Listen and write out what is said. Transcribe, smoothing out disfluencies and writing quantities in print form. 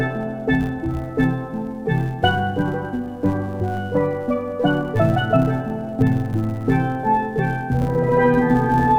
(no speech)